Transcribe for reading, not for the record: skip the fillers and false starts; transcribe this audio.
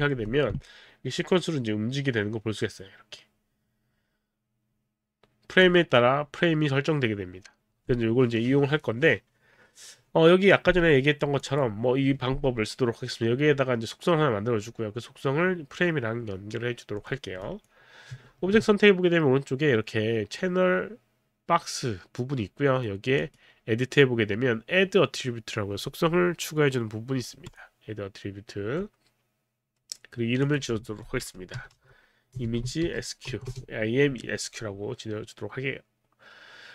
하게 되면 이 시퀀스로 이제 움직이게 되는 거 볼 수가 있어요. 이렇게 프레임에 따라 프레임이 설정되게 됩니다. 그래서 이걸 이제 이용할 건데, 여기 아까 전에 얘기했던 것처럼 뭐 이 방법을 쓰도록 하겠습니다. 여기에다가 이제 속성 하나 만들어 주고요. 그 속성을 프레임이랑 연결해 주도록 할게요. 오브젝트 선택해 보게 되면 오른쪽에 이렇게 채널 박스 부분이 있고요. 여기에 에디트 해 보게 되면 add attribute라고 속성을 추가해 주는 부분이 있습니다. add attribute. 그리고 이름을 지어주도록 하겠습니다. 이미지 SQ, IM SQ라고 지어주도록 할게요.